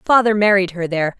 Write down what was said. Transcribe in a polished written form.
Father married her there,